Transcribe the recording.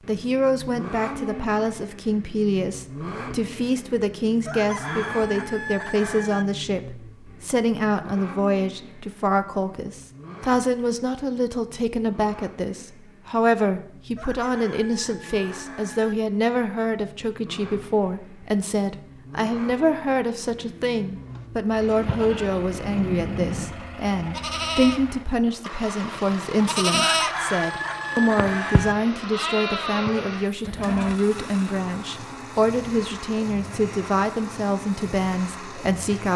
The heroes went back to the palace of King Peleus to feast with the king's guests before they took their places on the ship, setting out on the voyage to far Colchis. Thason was not a little taken aback at this. However, he put on an innocent face as though he had never heard of Chokichi before, and said, "I have never heard of such a thing." But my lord Hojo was angry at this, and, thinking to punish the peasant for his insolence, said, "Omori, designed to destroy the family of Yoshitomo root and branch, ordered his retainers to divide themselves into bands and seek out